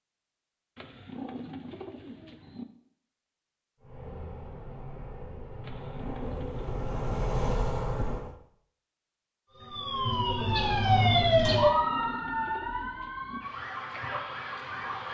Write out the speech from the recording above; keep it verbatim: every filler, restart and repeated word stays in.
(no speech)